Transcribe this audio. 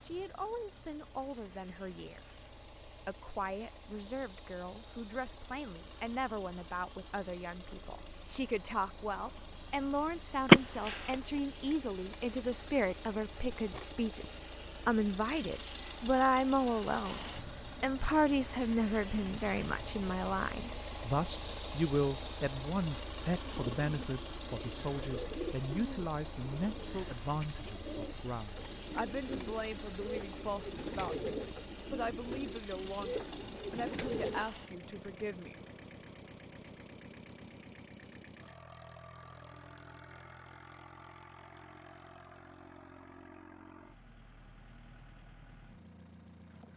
She had always been older than her years, a quiet, reserved girl who dressed plainly and never went about with other young people. She could talk well, and Lawrence found himself entering easily into the spirit of her piquant speeches. "I'm invited, but I'm all alone, and parties have never been very much in my line." Thus, you will at once act for the benefits of the soldiers and utilize the natural advantages of ground. I've been to blame for believing falsely about you, but I believe them no longer, and I've come to ask you to forgive me.